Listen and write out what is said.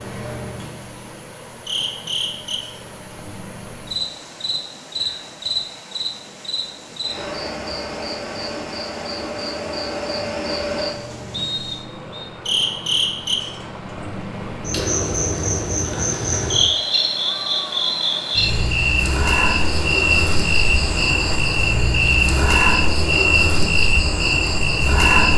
(no speech)